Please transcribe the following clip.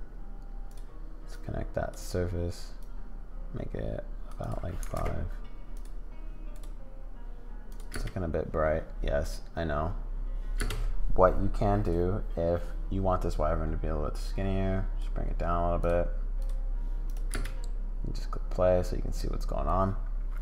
Let's connect that surface, make it about like 5. It's looking a bit bright. Yes, I know. What you can do if you want this wyvern to be a little bit skinnier, just bring it down a little bit. You just click play so you can see what's going on.